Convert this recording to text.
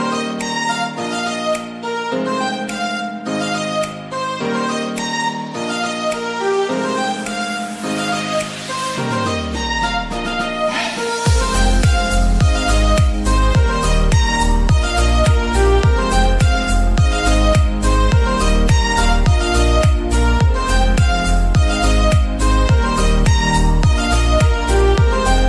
(no speech)